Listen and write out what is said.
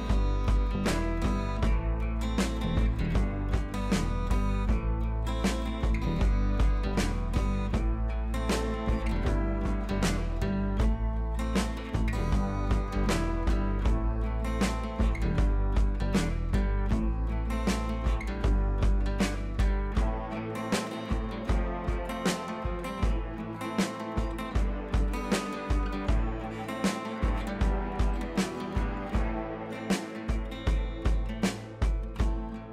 (no speech)